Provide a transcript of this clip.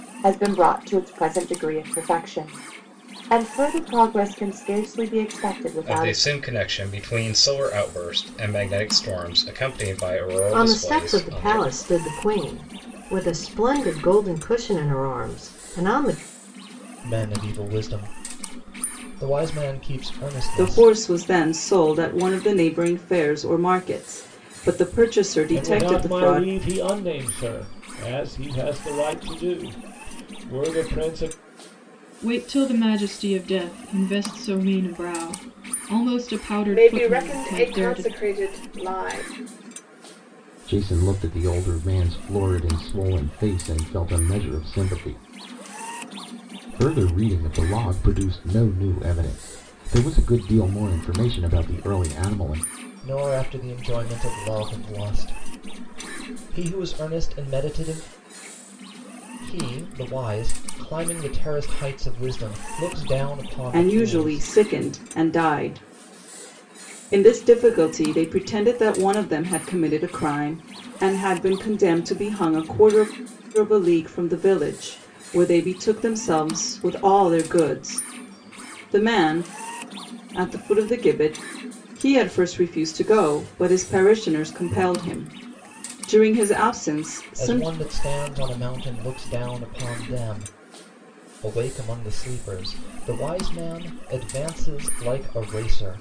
has been brought to its present degree of perfection, and further progress can scarcely be expected without... The assumed connection between solar outbursts and magnetic storms accompanied by auroral displays... On the steps of the palace stood the queen, with a splendid golden cushion in her arms, and on the... Men of evil wisdom. The wise man keeps earnestness. The horse was then sold at one of the neighboring fairs or markets, but the purchaser detected the fraud... Leave he unnamed, sir, as he has the right to do. Were the prince of... Wait till the majesty of death invests so mean a brow. Almost a powdered may be reckoned a consecrated lie. Jason looked at the older man's florid and swollen face and felt a measure of sympathy. Further reading of the log produced no new evidence. There was a good deal more information about the early animal and... Nor after the enjoyment of love and lust. He who was earnest and meditative, he, the wise, climbing the terraced heights of wisdom, looks down upon and usually sickened and died. In this difficulty they pretended that one of them had committed a crime, and had been condemned to be hung a quarter of a league from the village, where they betook themselves with all their goods. The man, at the foot of the gibbet, he at first refused to go, but his parishioners compelled him. During his absence, as one that stands on a mountain looks down upon them, awake among the sleepers, the wise man advances like a racer,